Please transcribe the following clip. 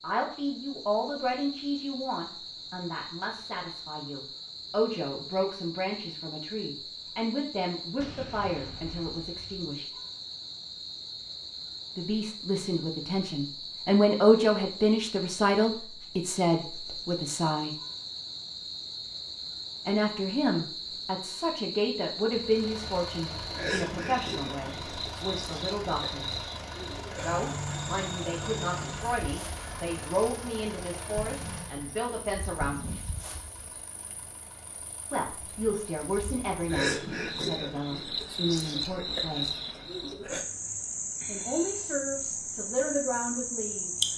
I'll feed you all the bread and cheese you want, and that must satisfy you." Ojo broke some branches from a tree, and with them whipped the fire until it was extinguished. The beast listened with attention, and when Ojo had finished the recital, it said with a sigh, "And after him, at such a gait that would have been his fortune, in a professional way, was the little doctor. So, finding they could not destroy me, they drove me into this forest and built a fence around me." "Well, you'll stare worse than ever now," said the fellow, in an important way. "It only serves to litter the ground with leaves.